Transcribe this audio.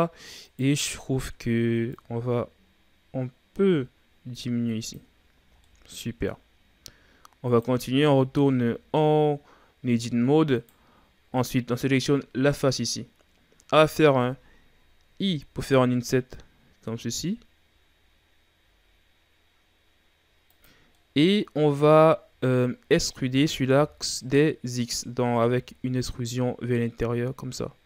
Et je trouve que on peut diminuer ici. Super. On va continuer, on retourne en Edit Mode. Ensuite, on sélectionne la face ici. On va faire un I pour faire un inset comme ceci. Et on va extruder celui-là des X avec une extrusion vers l'intérieur comme ça.